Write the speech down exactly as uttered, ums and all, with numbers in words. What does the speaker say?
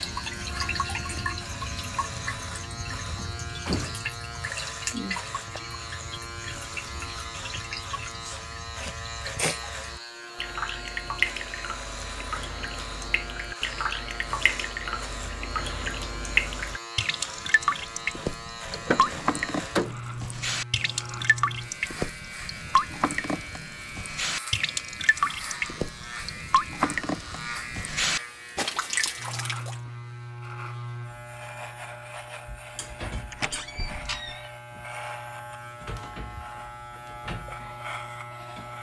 (no speech)